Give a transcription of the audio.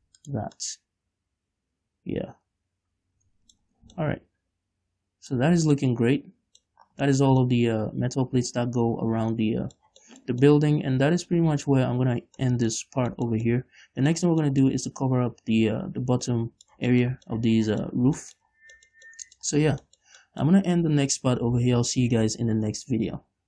that. Yeah. All right. So that is looking great. That is all of the metal plates that go around the building, and that is pretty much where I'm gonna end this part over here. The next thing we're gonna do is to cover up the bottom area of these roof. So yeah, I'm gonna end the next part over here. I'll see you guys in the next video.